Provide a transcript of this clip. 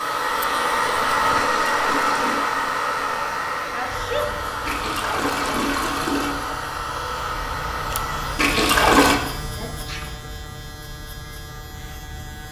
(no speech)